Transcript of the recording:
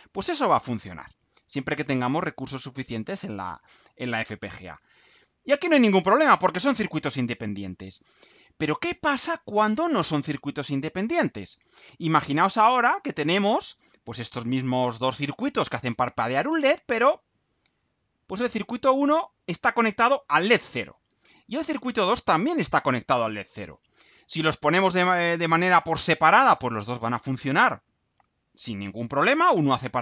Pues eso va a funcionar, siempre que tengamos recursos suficientes en la FPGA. Y aquí no hay ningún problema, porque son circuitos independientes. Pero ¿qué pasa cuando no son circuitos independientes? Imaginaos ahora que tenemos pues estos mismos dos circuitos que hacen parpadear un LED, pero pues el circuito 1 está conectado al LED 0. Y el circuito 2 también está conectado al LED 0. Si los ponemos de manera por separada, pues los dos van a funcionar sin ningún problema. Uno hace